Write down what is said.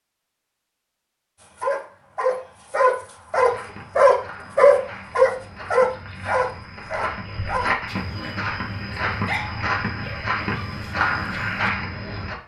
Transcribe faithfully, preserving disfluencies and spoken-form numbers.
(no speech)